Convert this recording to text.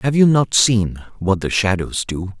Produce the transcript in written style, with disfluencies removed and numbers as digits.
Have you not seen what the shadows do?